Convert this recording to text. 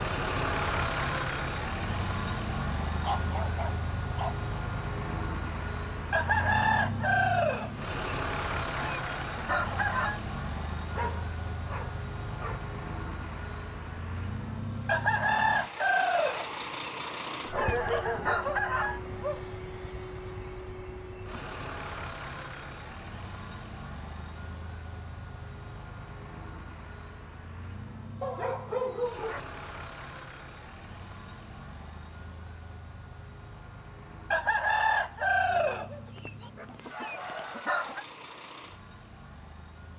(no speech)